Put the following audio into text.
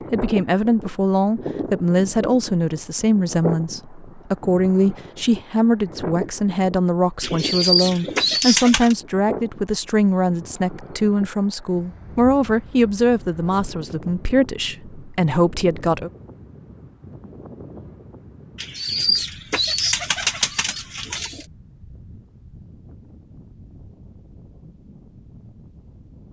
It became evident before long that Mliss had also noticed the same resemblance. Accordingly, she hammered its waxen head on the rocks when she was alone, and sometimes dragged it with a string round its neck to and from school. Moreover, he observed that the master was looking peertish, and hoped he had got a